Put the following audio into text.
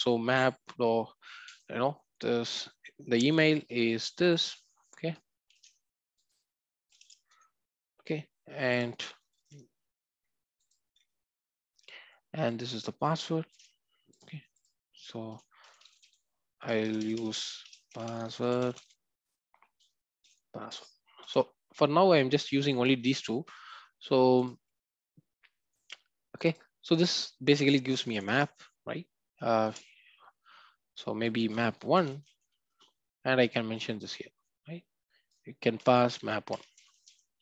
So map or, you know, this, the email is this, okay. Okay, and this is the password. Okay, so I'll use password. So for now, I'm just using only these two. So, okay, so this basically gives me a map, right? So maybe map 1, and I can mention this here, right? You can pass map 1.